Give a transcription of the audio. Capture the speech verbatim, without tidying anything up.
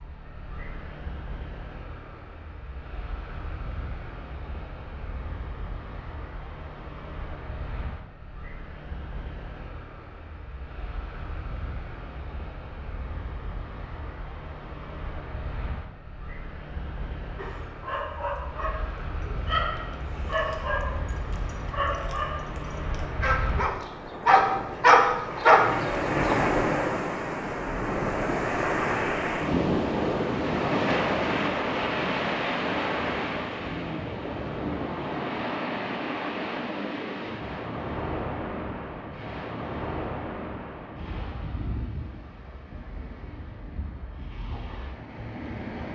(no speech)